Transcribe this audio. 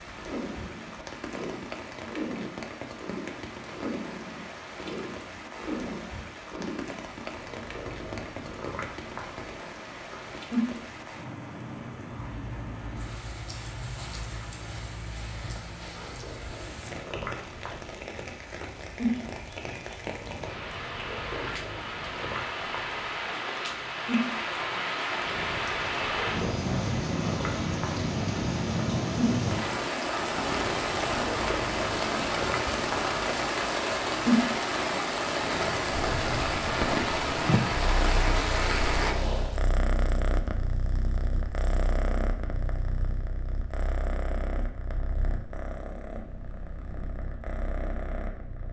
(no speech)